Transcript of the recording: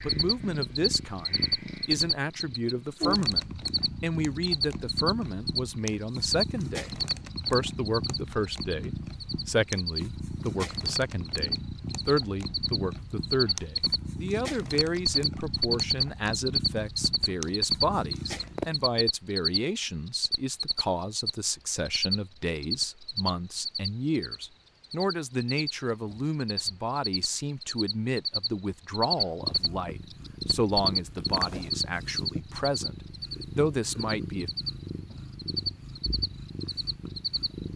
But movement of this kind is an attribute of the firmament, and we read that the firmament was made on the second day. First, the work of the first day. Secondly, the work of the second day. Thirdly, the work of the third day. The other varies in proportion as it affects various bodies, and by its variations is the cause of the succession of days, months, and years. Nor does the nature of a luminous body seem to admit of the withdrawal of light, so long as the body is actually present, though this might be